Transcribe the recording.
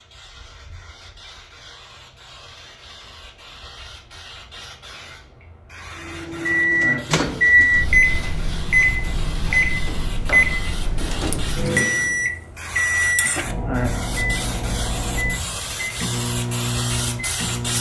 (no speech)